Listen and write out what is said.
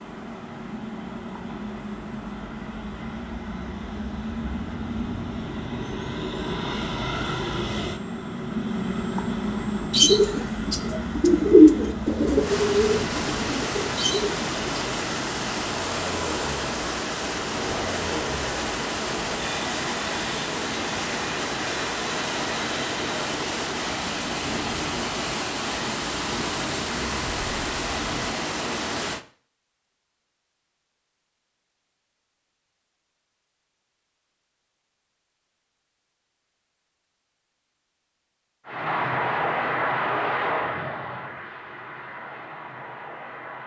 (no speech)